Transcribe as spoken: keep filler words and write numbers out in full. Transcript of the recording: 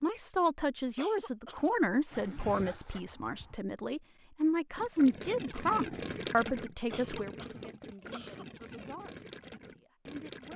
"My stall touches yours at the corner," said poor Miss Peasemarsh timidly, "and my cousin did promise Harper to take us where we could get convenient for bazaars, and it